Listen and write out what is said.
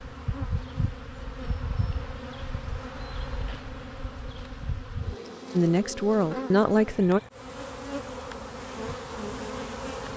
In the next world, not like the North.